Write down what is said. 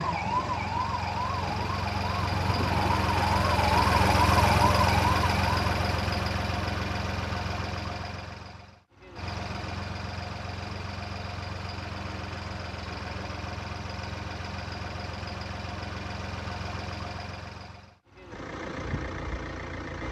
(no speech)